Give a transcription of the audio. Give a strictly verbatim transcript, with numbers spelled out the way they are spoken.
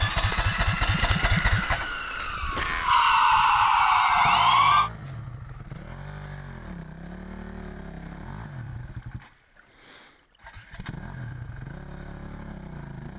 (no speech)